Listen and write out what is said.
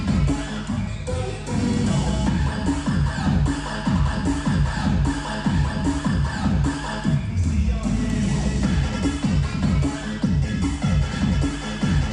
(no speech)